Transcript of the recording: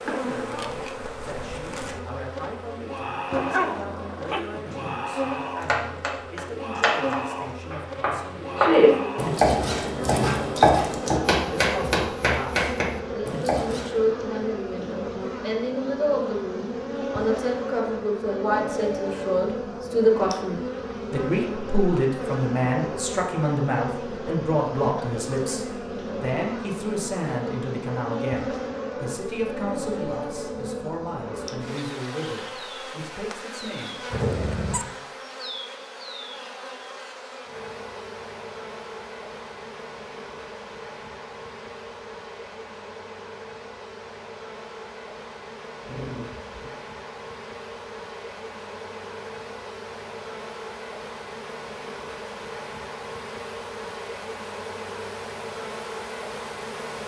And in the middle of the room, on a table covered with a white satin sword, stood a coffin. The Greek pulled it from the man, struck him on the mouth, and brought blood to his lips. Then he threw sand into the canal again. The city of Council-Bluffs is 4 miles from the Missouri River, which takes its name.